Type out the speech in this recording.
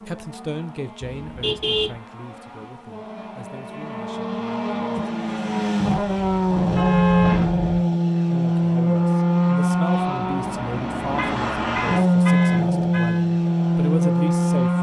Captain Stone gave Jane, Ernest and Frank leave to go with him, as there was room on the ship. The smell from the beasts loaded far from the for 6 months to Blythe, but it was at least safe